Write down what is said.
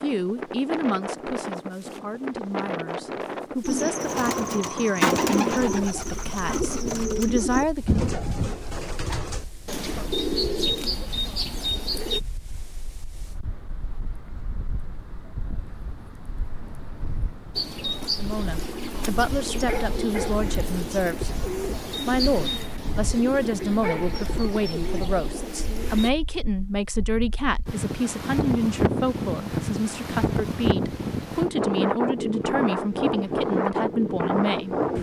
few, even amongst Pussy's most ardent admirers, who possess the faculty of hearing and have heard the music of cats, would desire the Simona. The butler stepped up to his lordship and observed, "My lord, La Signora Desdemona will prefer waiting for the roasts." "A May kitten makes a dirty cat" is a piece of Huntingdonshire folklore, says Mr. Cuthbert Bede, quoted to me in order to deter me from keeping a kitten that had been born in May.